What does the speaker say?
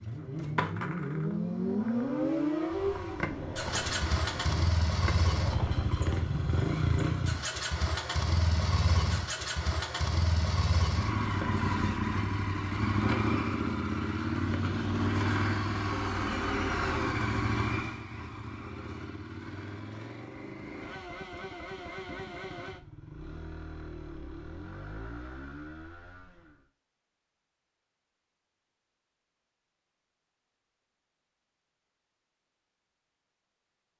(no speech)